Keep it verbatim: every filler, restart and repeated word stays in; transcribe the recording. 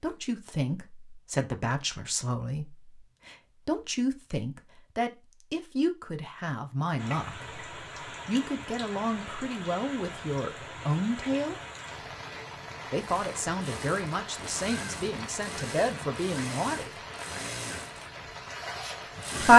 Don't you think, said the bachelor slowly, don't you think that if you could have my luck, you could get along pretty well with your own tail? They thought it sounded very much the same as being sent to bed for being naughty.